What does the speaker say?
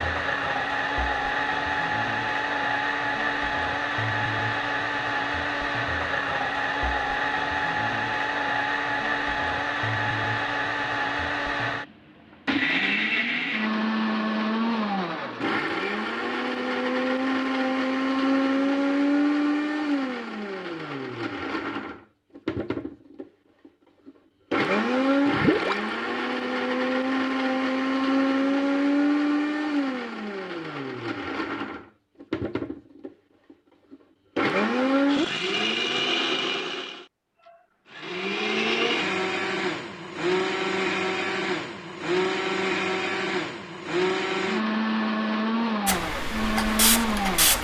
(no speech)